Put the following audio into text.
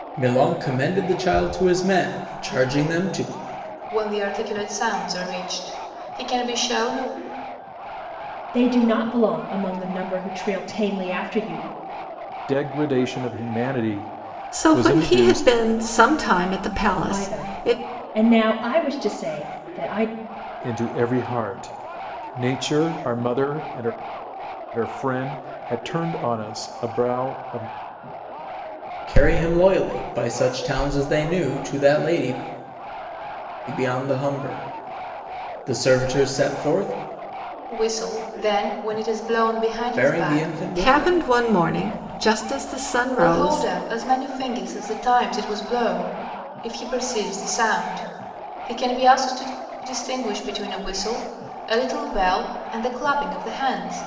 Milon commended the child to his men, charging them to, when the articulate sounds are reached, he can be shown. They do not belong among the number who trail tamely after you. Degradation of humanity. So when he had been some time at the palace, and now I wish to say that into every heart. Nature, our mother, and her friend had turned on us a brow of... Carry him loyally, by such towns as they knew, to that lady beyond the Humber. The servitors set forth. Whistle, then, when it is blown behind his back. It happened one morning, just as the sun rose. Hold up as many fingers as the times it was blown. If he perceives the sound, he can be asked to distinguish between a whistle, a little bell, and the clapping of the hands.